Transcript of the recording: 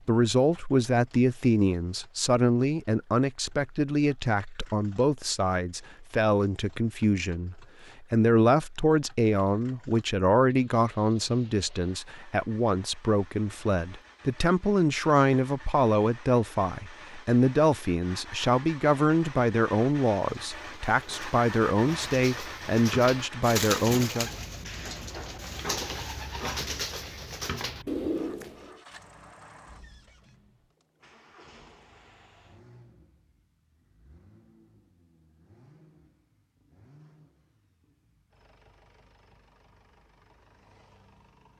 The result was that the Athenians, suddenly and unexpectedly attacked on both sides, fell into confusion, and their left towards Eion, which had already got on some distance, at once broke and fled. The temple and shrine of Apollo at Delphi, and the Delphians shall be governed by their own laws, taxed by their own state, and judged by their own judgment.